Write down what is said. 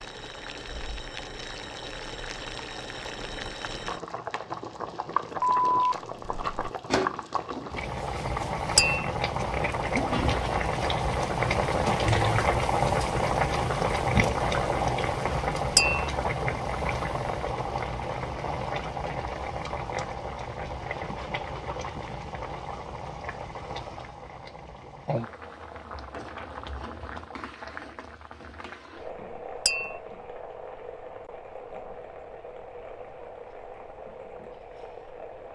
(no speech)